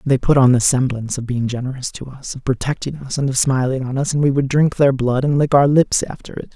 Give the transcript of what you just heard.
They put on the semblance of being generous to us, of protecting us, and of smiling on us, and we would drink their blood and lick our lips after it.